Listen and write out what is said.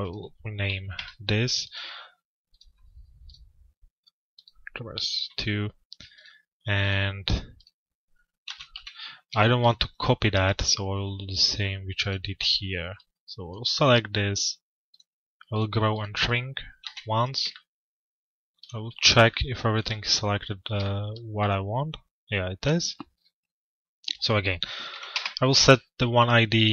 I'll rename this traverse 2, and I don't want to copy that, so I'll do the same which I did here. So I'll select this, I'll grow and shrink once, I will check if everything is selected what I want. Yeah, it is. So again, I will set the one ID